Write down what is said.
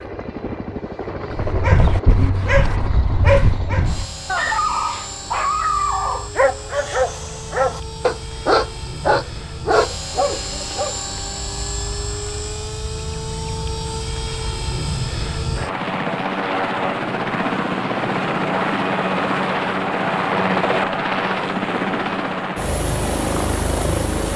(no speech)